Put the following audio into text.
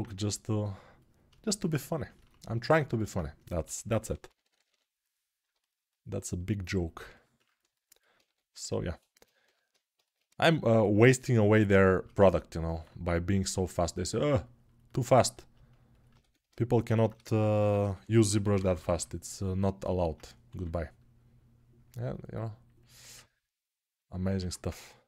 just to be funny. I'm trying to be funny. That's it. That's a big joke. So yeah, I'm wasting away their product, you know, by being so fast. They say, too fast. People cannot use ZBrush that fast. It's not allowed. Goodbye. Yeah, you know, amazing stuff.